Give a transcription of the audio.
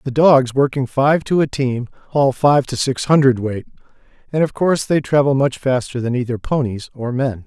The dogs, working 5 to a team, haul 5 to 6 hundredweight. And of course they travel much faster than either ponies or men.